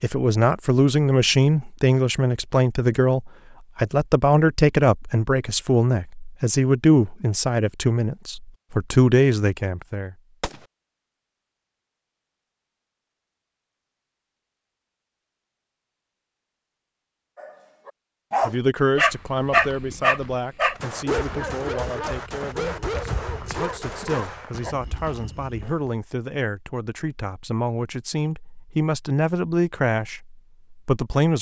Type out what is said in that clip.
If it was not for losing the machine, the Englishman explained to the girl, I'd let the bounder take it up and break his fool neck, as he would do inside of 2 minutes. For 2 days they camped there. Have you the courage to climb up there beside the black and seize the control while I take care of him? His heart stood still as he saw Tarzan's body hurtling through the air toward the treetops among which it seemed he must inevitably crash. But the plane was